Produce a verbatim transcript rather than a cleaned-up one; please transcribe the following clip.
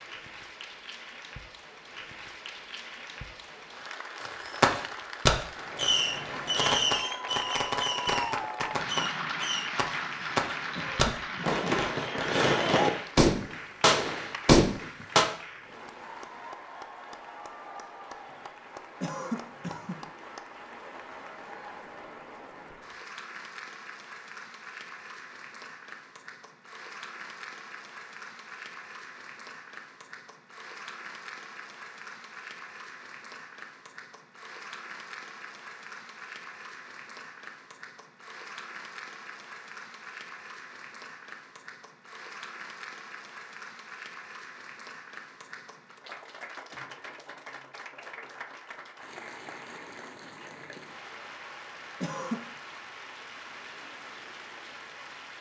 (no speech)